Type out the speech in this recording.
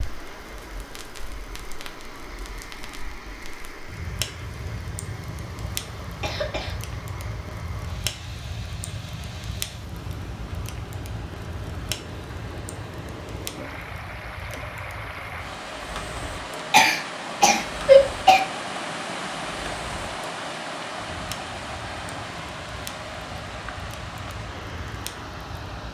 (no speech)